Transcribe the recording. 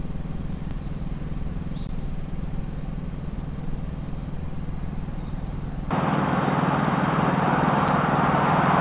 (no speech)